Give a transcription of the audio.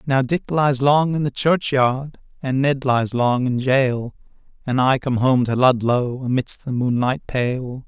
Now Dick lies long in the churchyard, and Ned lies long in jail, and I come home to Ludlow amidst the moonlight pale.